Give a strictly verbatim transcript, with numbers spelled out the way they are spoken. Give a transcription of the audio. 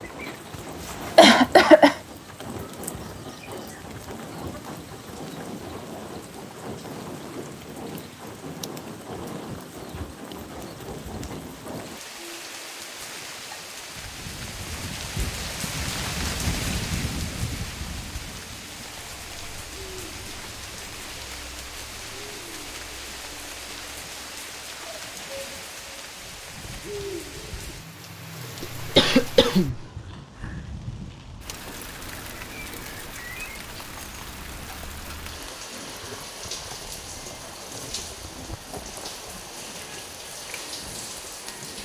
(no speech)